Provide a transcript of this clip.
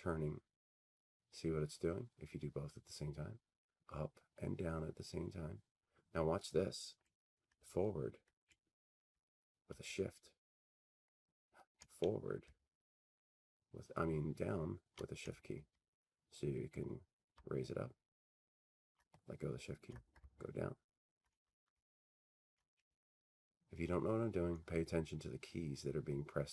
turning. See what it's doing? If you do both at the same time. Up and down at the same time. Now watch this. Forward with a shift. Forward with, down with a shift key. So you can raise it up. Let go of the shift key. Go down. If you don't know what I'm doing, pay attention to the keys that are being pressed